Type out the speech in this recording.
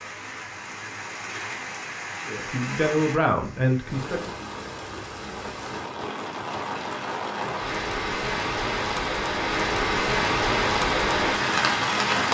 to General Brown and constructed.